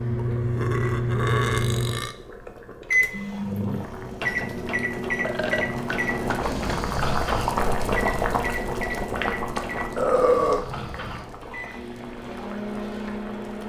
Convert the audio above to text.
(no speech)